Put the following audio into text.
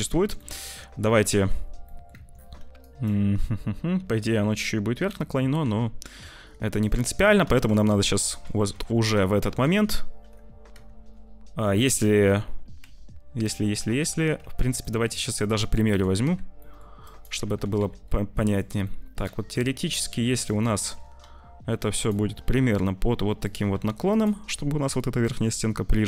существует. Давайте... По идее, оно чуть-чуть будет вверх наклонено, но это не принципиально, поэтому нам надо сейчас вот уже в этот момент... Если, в принципе, давайте сейчас я даже примерю возьму, чтобы это было понятнее. Так, вот теоретически, если у нас это все будет примерно под вот таким вот наклоном, чтобы у нас вот эта верхняя стенка